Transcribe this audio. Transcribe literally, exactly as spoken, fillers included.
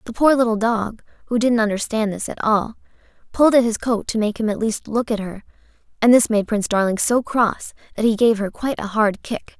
The poor little dog, who didn't understand this at all, pulled at his coat to make him at least look at her, and this made Prince Darling so cross that he gave her quite a hard kick.